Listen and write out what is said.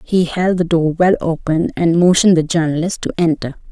He held the door well open and motioned the journalist to enter.